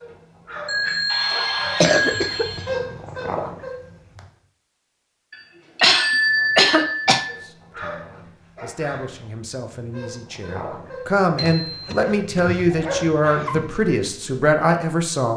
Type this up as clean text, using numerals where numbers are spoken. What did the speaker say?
Establishing himself in an easy chair. Come, and let me tell you that you are the prettiest soubrette I ever saw.